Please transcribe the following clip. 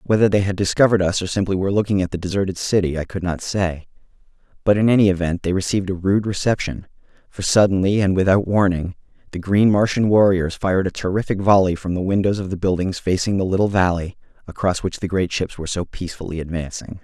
Whether they had discovered us or simply were looking at the deserted city, I could not say. But in any event, they received a rude reception, for suddenly and without warning, the green Martian warriors fired a terrific volley from the windows of the buildings facing the little valley, across which the great ships were so peacefully advancing.